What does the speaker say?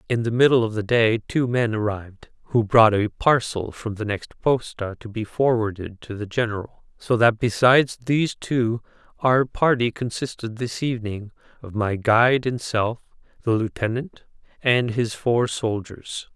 In the middle of the day 2 men arrived, who brought a parcel from the next posta to be forwarded to the general, so that besides these 2, our party consisted this evening of my guide himself, the lieutenant, and his 4 soldiers.